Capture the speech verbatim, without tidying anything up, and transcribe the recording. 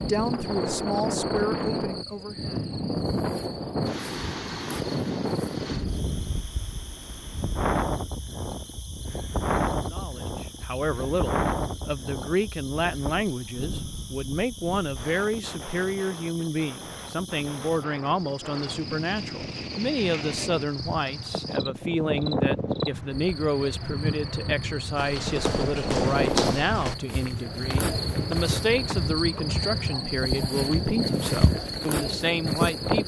down through a small square opening overhead. Knowledge, however little, of the Greek and Latin languages would make one a very superior human being, something bordering almost on the supernatural. Many of the Southern whites have a feeling that if the Negro is permitted to exercise his political rights now to any degree, the mistakes of the Reconstruction period will repeat themselves. When the same white people